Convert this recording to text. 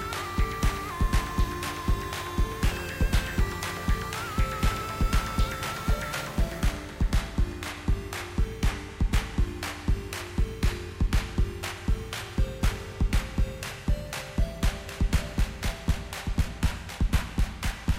(no speech)